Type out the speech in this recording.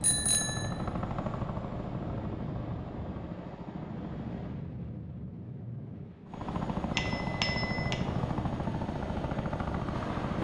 (no speech)